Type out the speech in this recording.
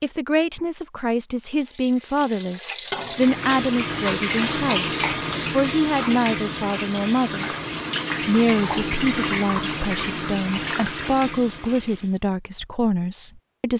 If the greatness of Christ is his being fatherless, then Adam is greater than Christ, for he had neither father nor mother. Mirrors repeated the light of precious stones, and sparkles glittered in the darkest corners.